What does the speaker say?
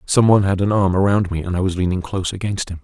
Someone had an arm around me and I was leaning close against him.